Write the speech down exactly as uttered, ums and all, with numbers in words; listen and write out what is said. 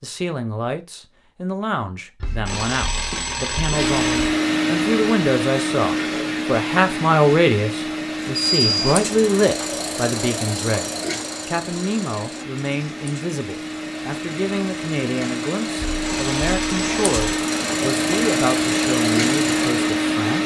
the ceiling lights in the lounge then went out, the panels opened, and through the windows I saw, for a half-mile radius, the sea brightly lit by the beacon's rays. Captain Nemo remained invisible. After giving the Canadian a glimpse of American shores, was he about to show me the coast of France?